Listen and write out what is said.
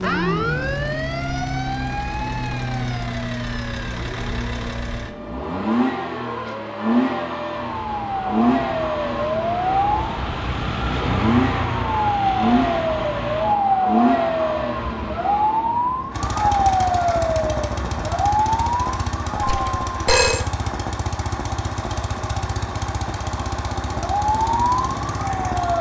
(no speech)